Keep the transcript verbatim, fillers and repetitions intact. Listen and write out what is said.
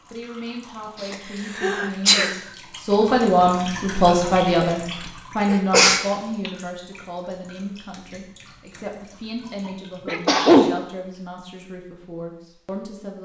But he remains halfway between the two communities, sold by the one, repulsed by the other, finding not a spot in the universe to call by the name of country, except the faint image of a home that the shelter of his master's roof affords. Born to civilization